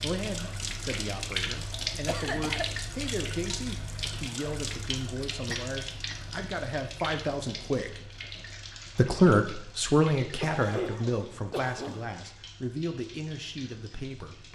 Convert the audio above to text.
Go ahead, said the operator, and at the word, "Hey there, Casey," he yelled at the thin voice on the wires, "I've got to have 5,000 quick." The clerk, swirling a cataract of milk from glass to glass, revealed the inner sheet of the paper.